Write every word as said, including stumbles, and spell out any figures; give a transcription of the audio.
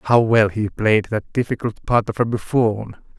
how well he played that difficult part of a buffoon.